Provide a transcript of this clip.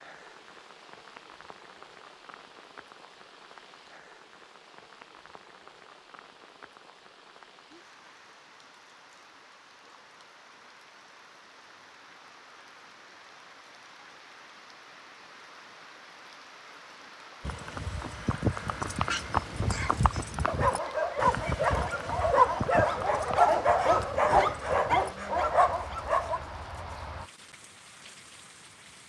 (no speech)